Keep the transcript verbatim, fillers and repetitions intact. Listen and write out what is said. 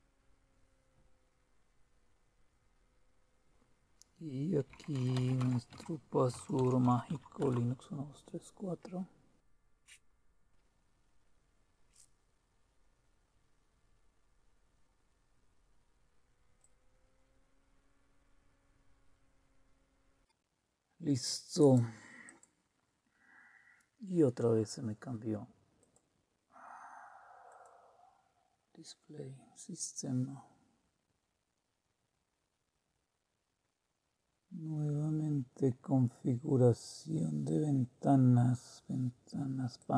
E aqui Instrupa Sur Mágico Linux uno, dos, tres, cuatro. Listo. Y otra vez se me cambió. Display, sistema. Nuevamente configuración de ventanas, ventanas.